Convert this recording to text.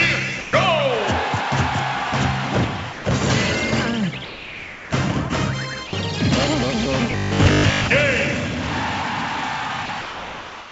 (no speech)